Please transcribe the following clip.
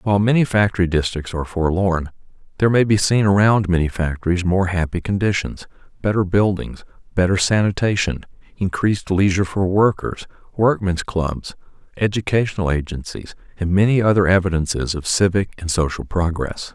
While many factory districts are forlorn, there may be seen around many factories more happy conditions, better buildings, better sanitation, increased leisure for workers, workmen's clubs, educational agencies, and many other evidences of civic and social progress.